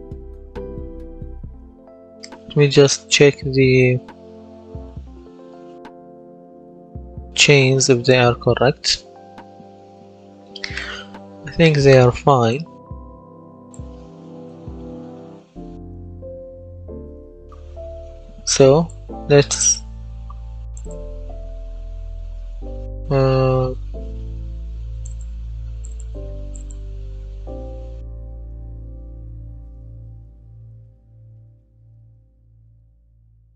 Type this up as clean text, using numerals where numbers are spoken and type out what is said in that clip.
Let me just check the chains if they are correct. I think they are fine. So let's